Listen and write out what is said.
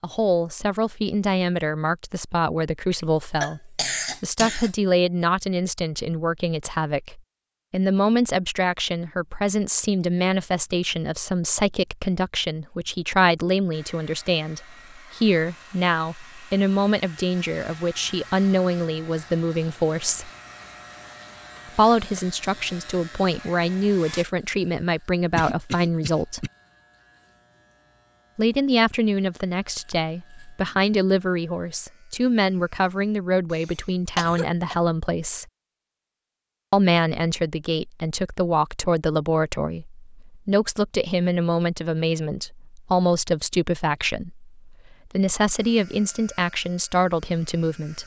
A hole several feet in diameter marked the spot where the crucible fell. The stuff had delayed not an instant in working its havoc. In the moment's abstraction, her presence seemed a manifestation of some psychic conduction which he tried lamely to understand. Here, now, in a moment of danger of which she unknowingly was the moving force. I followed his instructions to a point where I knew a different treatment might bring about a fine result. Late in the afternoon of the next day, behind a livery horse, 2 men were covering the roadway between town and the Hellam place. A tall man entered the gate and took the walk toward the laboratory. Noakes looked at him in a moment of amazement, almost of stupefaction. The necessity of instant action startled him to movement.